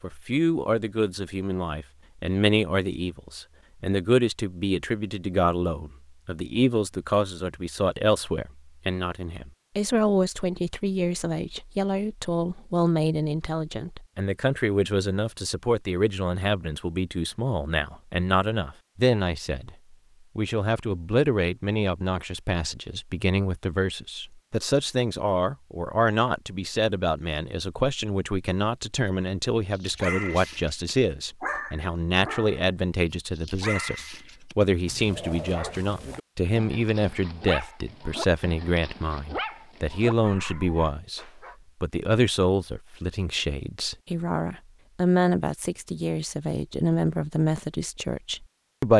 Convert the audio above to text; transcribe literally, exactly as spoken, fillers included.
For few are the goods of human life, and many are the evils. And the good is to be attributed to God alone. Of the evils, the causes are to be sought elsewhere, and not in him. Israel was twenty-three years of age, yellow, tall, well-made, and intelligent. And the country which was enough to support the original inhabitants will be too small now, and not enough. Then I said, we shall have to obliterate many obnoxious passages, beginning with the verses. That such things are, or are not, to be said about men is a question which we cannot determine until we have discovered what justice is, and how naturally advantageous to the possessor, whether he seems to be just or not. To him even after death did Persephone grant mine, that he alone should be wise. But the other souls are flitting shades. Irara, a man about sixty years of age and a member of the Methodist Church. By